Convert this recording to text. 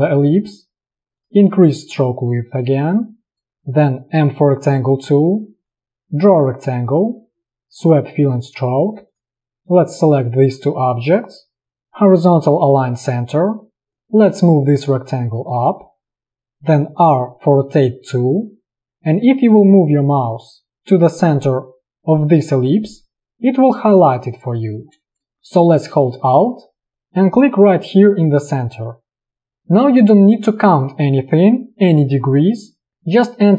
the ellipse, increase stroke width again, then M for rectangle tool, draw a rectangle, swap fill and stroke. Let's select these two objects, horizontal align center. Let's move this rectangle up, then R for rotate tool, and if you will move your mouse to the center of this ellipse, it will highlight it for you. So let's hold Alt and click right here in the center. Now you don't need to count anything, any degrees, just enter